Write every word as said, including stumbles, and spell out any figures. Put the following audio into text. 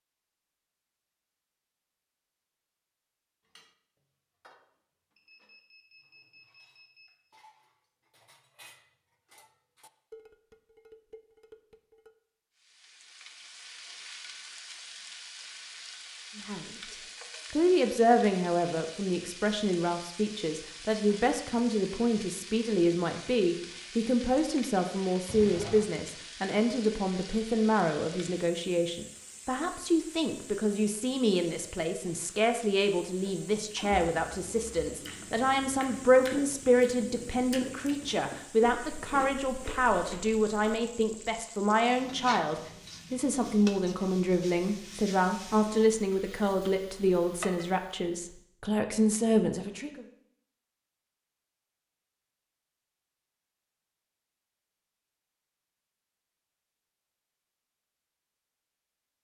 Clearly observing, however, from the expression in Ralph's features that he had best come to the point as speedily as might be, he composed himself for more serious business, and entered upon the pith and marrow of his negotiation. "Perhaps you think, because you see me in this place, and scarcely able to leave this chair without assistance, that I am some broken-spirited, dependent creature, without the courage or power to do what I may think best for my own child." "This is something more than common drivelling," said Ralph, after listening with a curled lip to the old sinner's raptures. "Clerics and servants have a trick of..."